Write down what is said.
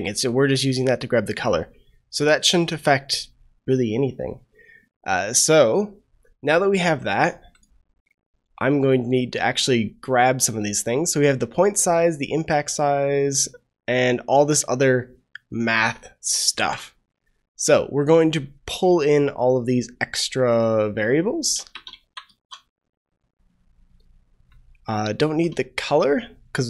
And so we're just using that to grab the color. So that shouldn't affect really anything. So now that we have that, I'm going to need to actually grab some of these things. So we have the point size, the impact size, and all this other math stuff. So we're going to pull in all of these extra variables. Don't need the color because